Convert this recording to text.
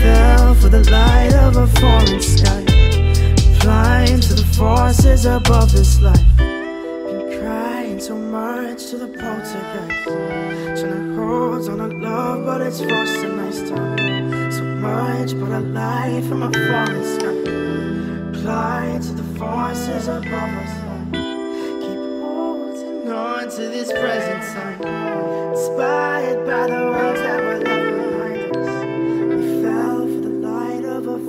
fell for the light of a foreign sky, blind to the forces above this life. Been crying so much to the poltergeist, trying to hold on to love, but it's frost and nice time. So much but a light from a foreign sky, blind to the forces above us. Keep holding on to this present time, inspired by the ones that were left behind us. We fell for the light of a